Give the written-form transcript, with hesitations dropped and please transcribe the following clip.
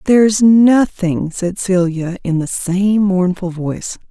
"There's nothing," said Celia in the same mournful voice.